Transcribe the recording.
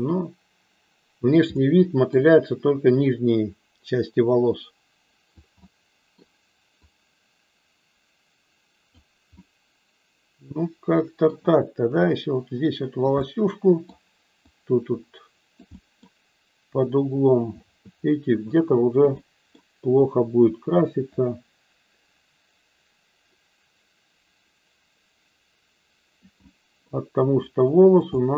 Но внешний вид мотыляется только нижние части волос. Ну, как-то так-то, да, еще вот здесь вот волосюшку, тут вот под углом, видите, где-то уже плохо будет краситься. Потому что волос у нас